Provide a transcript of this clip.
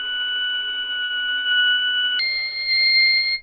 (no speech)